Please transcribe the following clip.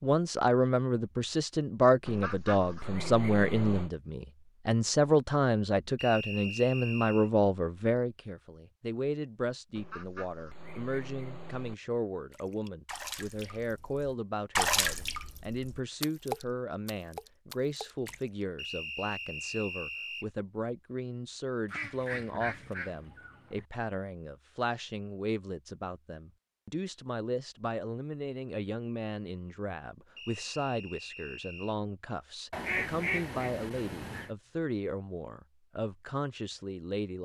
Once I remember the persistent barking of a dog from somewhere inland of me, and several times I took out and examined my revolver very carefully. They waded breast-deep in the water, emerging, coming shoreward, a woman, with her hair coiled about her head, and in pursuit of her a man, graceful figures of black and silver, with a bright green surge flowing off from them, a pattering of flashing wavelets about them. Reduced my list by eliminating a young man in drab, with side whiskers and long cuffs, accompanied by a lady of 30 or more, of consciously ladylike